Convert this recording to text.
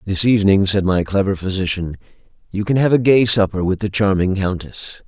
"This evening," said my clever physician, "you can have a gay supper with the charming Countess.